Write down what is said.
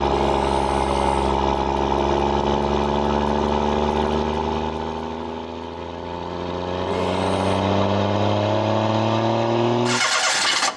(no speech)